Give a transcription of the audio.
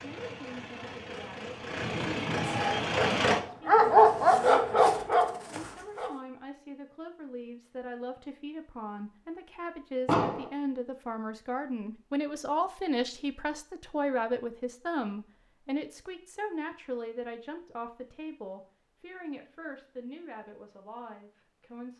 I see the clover leaves that I love to feed upon, and the cabbages at the end of the farmer's garden. When it was all finished, he pressed the toy rabbit with his thumb, and it squeaked so naturally that I jumped off the table, fearing at first the new rabbit was alive. Cohen's